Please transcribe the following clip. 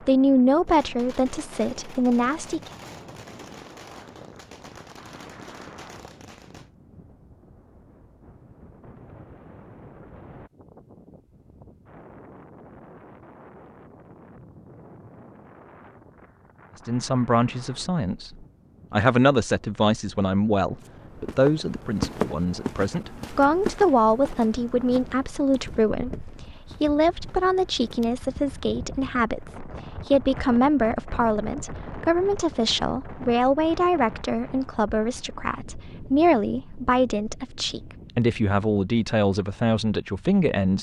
They knew no better than to sit in the nasty in some branches of science. I have another set of vices when I'm well, but those are the principal ones at present. Going to the wall with Lundy would mean absolute ruin. He lived but on the cheekiness of his gait and habits. He had become Member of Parliament, government official, railway director, and club aristocrat, merely by dint of cheek. And if you have all the details of 1,000 at your finger ends,